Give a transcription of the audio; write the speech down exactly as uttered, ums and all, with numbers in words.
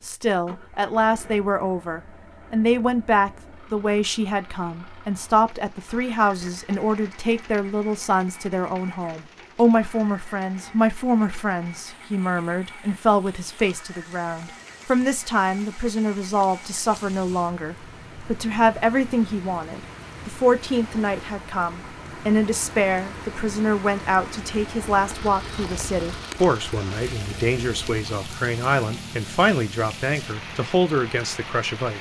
Still, at last they were over, and they went back the way she had come, and stopped at the three houses in order to take their little sons to their own home. "Oh, my former friends, my former friends," he murmured, and fell with his face to the ground. From this time the prisoner resolved to suffer no longer, but to have everything he wanted. The fourteenth night had come, and in despair the prisoner went out to take his last walk through the city. Forced one night in the dangerous ways off Crane Island, and finally dropped anchor to hold her against the crush of ice.